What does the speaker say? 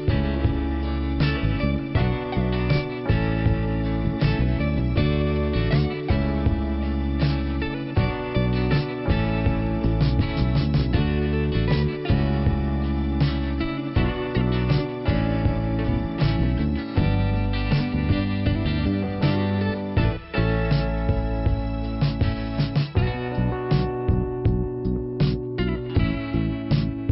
(no speech)